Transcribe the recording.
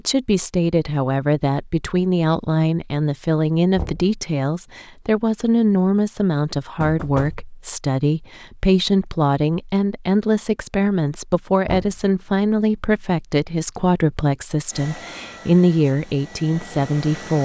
It should be stated, however, that between the outline and the filling in of the details, there was an enormous amount of hard work, study, patient plotting, and endless experiments before Edison finally perfected his quadruplex system in the year 1874.